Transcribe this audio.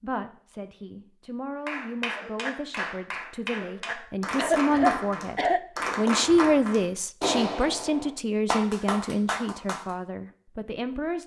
"But," said he, "tomorrow you must go with the shepherd to the lake and kiss him on the forehead." When she heard this, she burst into tears and began to entreat her father. But the emperor's